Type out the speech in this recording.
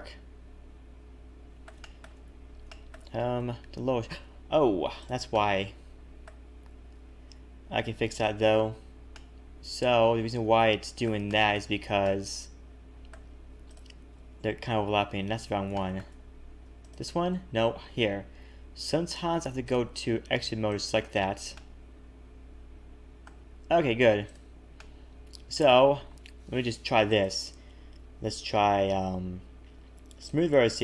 The lower... Oh, that's why. I can fix that though. So the reason why it's doing that is because they're kind of overlapping. That's the wrong one. This one? No, here. Sometimes I have to go to exit mode to select that. Okay, good. So let me just try this. Let's try smooth vertices.